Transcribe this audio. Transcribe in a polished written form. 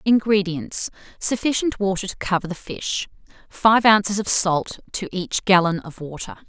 Ingredients: sufficient water to cover the fish, 5 ounces of salt to each gallon of water.